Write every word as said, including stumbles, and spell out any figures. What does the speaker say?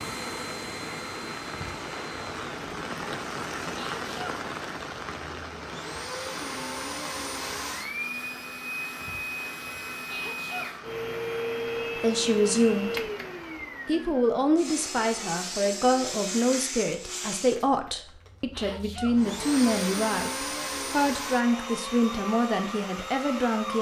Then she resumed, "People will only despise her for a girl of no spirit, as they ought." Hatred between the two men revived. Herd drank this winter more than he had ever drunk